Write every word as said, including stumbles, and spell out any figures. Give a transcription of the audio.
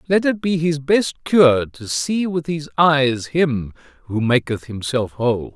Let it be his best cure to see with his eyes him who maketh himself whole.